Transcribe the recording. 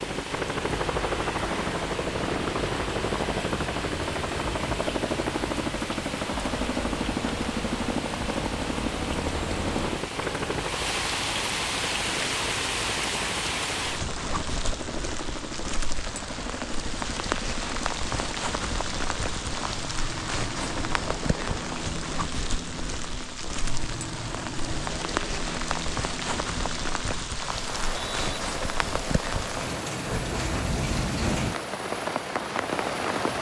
(no speech)